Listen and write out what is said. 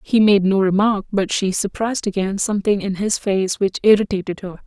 He made no remark, but she suppressed again something in his face which irritated her.